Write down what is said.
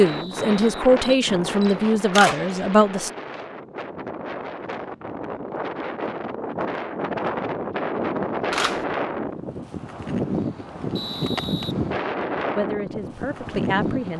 views and his quotations from the views of others about the whether it is perfectly apprehensible